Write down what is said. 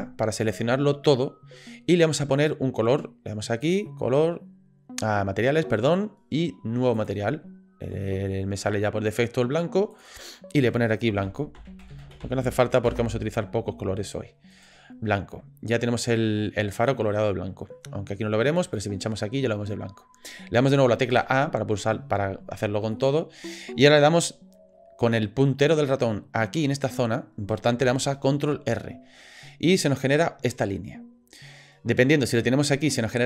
para seleccionarlo todo y le vamos a poner un color. Le damos aquí, color, materiales, perdón, y nuevo material. Me sale ya por defecto el blanco y le voy a poner aquí blanco. Aunque no hace falta porque vamos a utilizar pocos colores hoy. Blanco. Ya tenemos el faro coloreado de blanco. Aunque aquí no lo veremos, pero si pinchamos aquí ya lo vemos de blanco. Le damos de nuevo la tecla A para hacerlo con todo. Y ahora le damos con el puntero del ratón aquí en esta zona, importante, le damos a Control R. Y se nos genera esta línea. Dependiendo si lo tenemos aquí, se nos genera